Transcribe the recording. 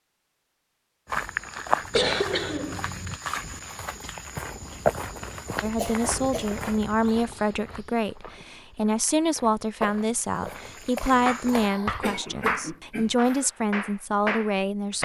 had been a soldier in the army of Frederick the Great, and as soon as Walter found this out, he plied the man with questions, and joined his friends in solid array in their